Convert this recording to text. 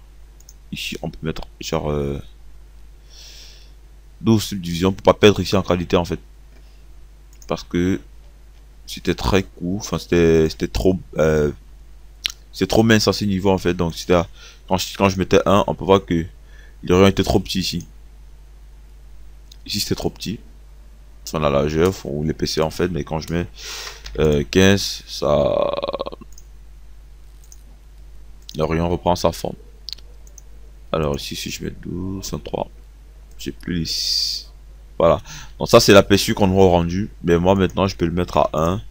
Ici, on peut mettre genre 12 subdivisions. On peut pas perdre ici en qualité en fait. Parce que c'était très court. Enfin, c'était trop... c'est trop mince à ce niveau en fait. Donc, quand je mettais 1, on peut voir que les rayons étaient trop petits ici. Ici, c'était trop petit. Enfin, la largeur ou l'épaisseur en fait. Mais quand je mets 15, ça... le rayon reprend sa forme. Alors ici, si je mets 12, 53, j'ai plus les... Voilà. Donc ça, c'est l'aperçu qu'on aura rendu. Mais moi, maintenant, je peux le mettre à 1.